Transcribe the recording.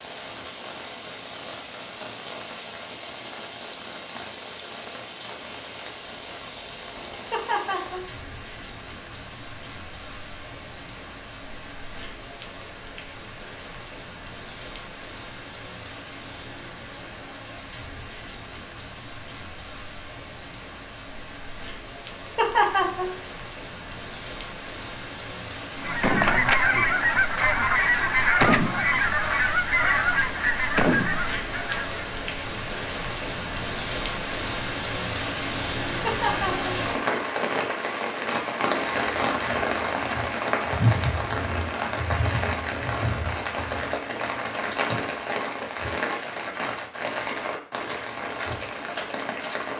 (no speech)